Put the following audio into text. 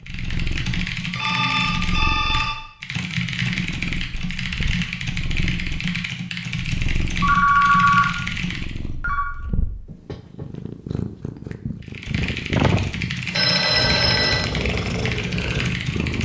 (no speech)